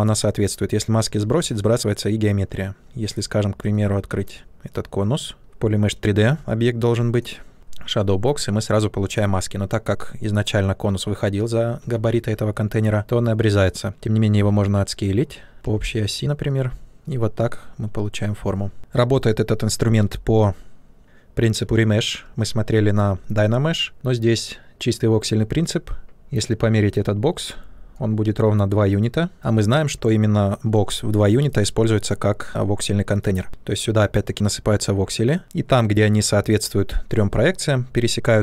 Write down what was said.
она соответствует. Если маски сбросить, сбрасывается и геометрия. Если, скажем, к примеру, открыть этот конус, Polymesh 3D объект должен быть, Shadowbox, и мы сразу получаем маски. Но так как изначально конус выходил за габариты этого контейнера, то он и обрезается. Тем не менее, его можно отскейлить по общей оси, например, и вот так мы получаем форму. Работает этот инструмент по принципу Remesh. Мы смотрели на Dynamesh, но здесь чистый воксельный принцип. Если померить этот бокс, он будет ровно 2 юнита, а мы знаем, что именно бокс в 2 юнита используется как воксельный контейнер. То есть сюда опять-таки насыпаются воксели, и там, где они соответствуют 3 проекциям, пересекаются,